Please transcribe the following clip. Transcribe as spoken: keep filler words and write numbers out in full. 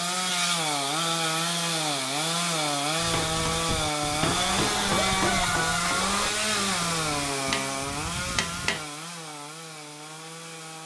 (no speech)